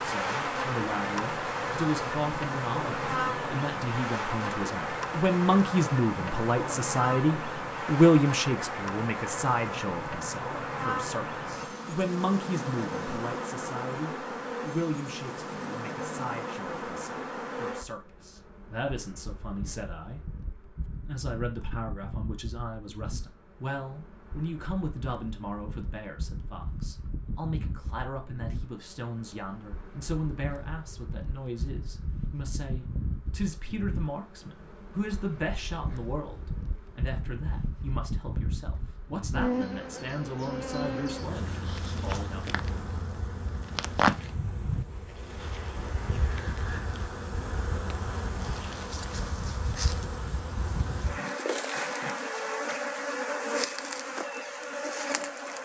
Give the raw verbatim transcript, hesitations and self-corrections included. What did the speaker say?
So, on the way, Dewey's half in Denali, and that day he went home to his mother. When monkeys move in polite society, William Shakespeare will make a sideshow of himself for a circus. When monkeys move in polite society, William Shakespeare will make a sideshow of himself for a circus. That isn't so funny, said I, as I read the paragraph on which his eye was resting. Well, when you come with Dobbin tomorrow for the bear, said Fox, I'll make a clatter up in that heap of stones yonder, and so when the bear asks what that noise is, you must say, "'Tis Peter the Marksman, who is the best shot in the world," and after that you must help yourself. What's that, then, that stands alongside your sledge? Calling out the boy.